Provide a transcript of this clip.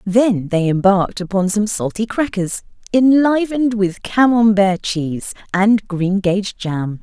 Then they embarked upon some salty crackers, enlivened with camembert cheese and green-gage jam.